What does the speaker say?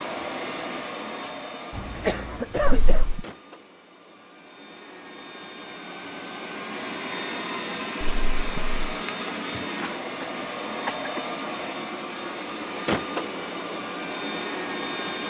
(no speech)